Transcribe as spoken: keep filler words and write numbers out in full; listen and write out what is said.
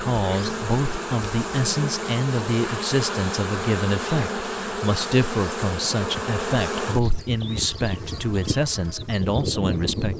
cause both of the essence and of the existence of a given effect must differ from such effect both in respect to its essence and also in respect